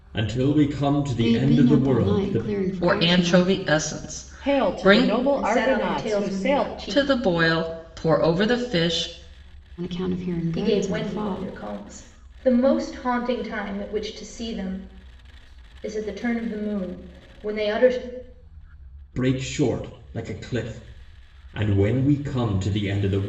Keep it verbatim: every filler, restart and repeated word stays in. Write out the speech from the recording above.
until we come to the end of the world. The... Or anchovy essence. Hail to Bring the noble Argonauts who sailed to the boil, pour over the fish. On account of hearing he gave wind under calms. The most haunting time at which to see them is at the turn of the moon, when they utter... break short like a cliff, and when we come to the end of the